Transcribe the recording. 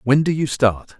When do you start?